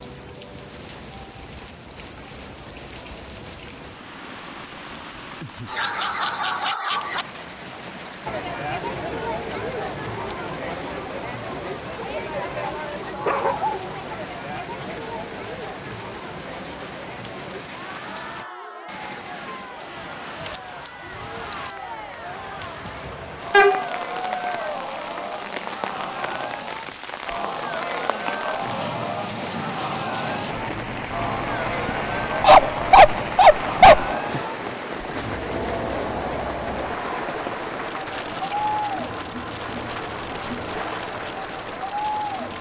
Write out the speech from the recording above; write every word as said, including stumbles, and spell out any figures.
(no speech)